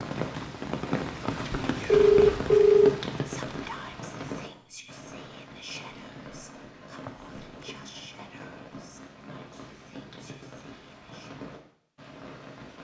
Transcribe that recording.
Sometimes the things you see in the shadows are more than just shadows.